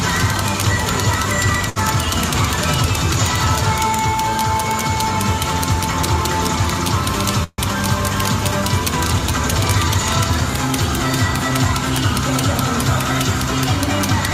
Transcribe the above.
(no speech)